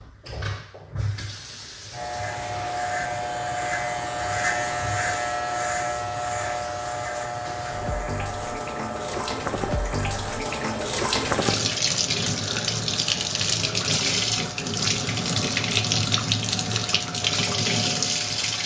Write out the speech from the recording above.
(no speech)